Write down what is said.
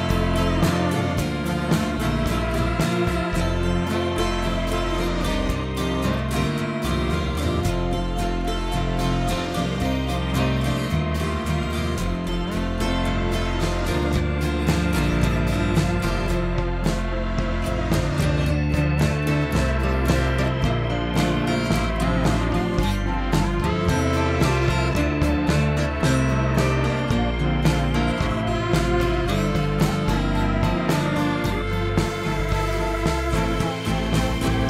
(no speech)